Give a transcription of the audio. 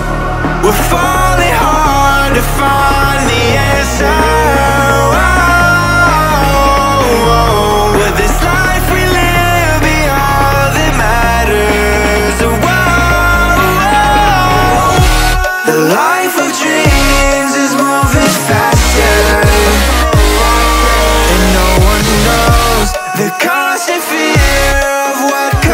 We're falling hard to find the answer. But this life we live be all that matters. The life of dreams is moving faster, and no one knows the constant fear